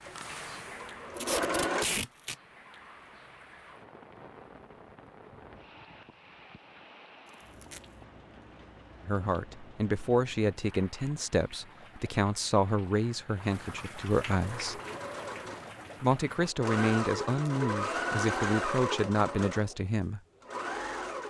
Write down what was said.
her heart, and before she had taken 10 steps, the Count saw her raise her handkerchief to her eyes. Monte Cristo remained as unmoved as if the reproach had not been addressed to him.